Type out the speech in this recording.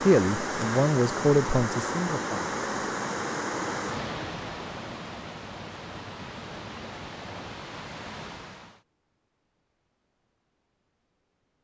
Clearly, one was called upon to simplify.